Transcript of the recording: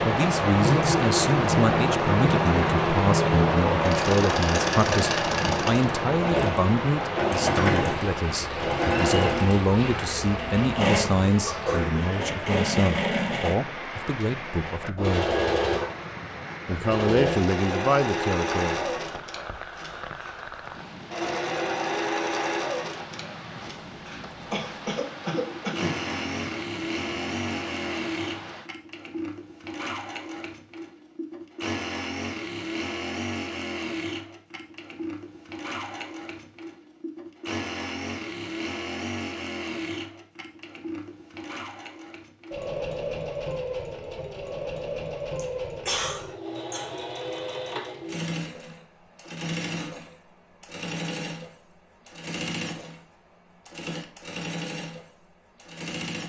For these reasons, as soon as my age permitted me to pass from under control of my instructors, I entirely abandoned the study of letters, and resolved no longer to seek any other science than the knowledge of myself, or of the great book of the world. Incarnation ligger i beide territorier.